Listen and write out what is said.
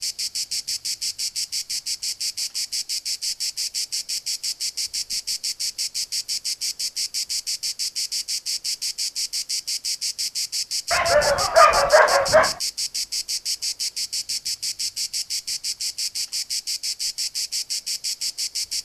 (no speech)